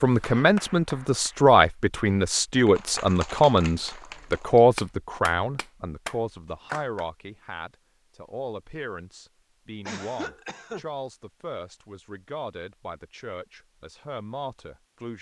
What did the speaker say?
From the commencement of the strife between the Stuarts and the Commons, the cause of the crown and the cause of the hierarchy had, to all appearance, been won. Charles I was regarded by the Church as her martyr.